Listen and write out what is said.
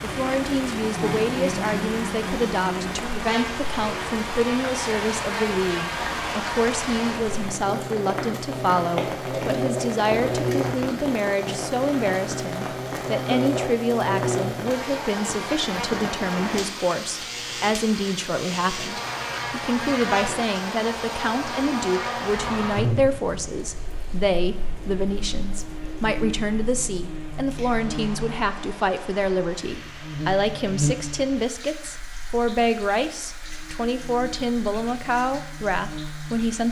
The Florentines used the weightiest arguments they could adopt to prevent the Count from quitting the service of the League. Of course, he was himself reluctant to follow, but his desire to conclude the marriage so embarrassed him that any trivial accident would have been sufficient to determine his course, as indeed shortly happened. He concluded by saying that if the Count and the Duke were to unite their forces, they, the Venetians, might return to the sea, and the Florentines would have to fight for their liberty. I like him 6 tin biscuits, 4 bag rice, 24 tin bullamacow wrath when he sent